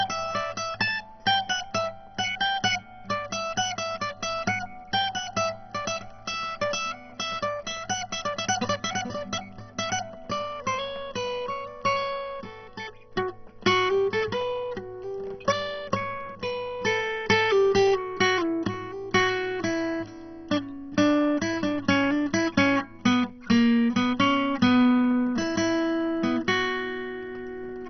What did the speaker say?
(no speech)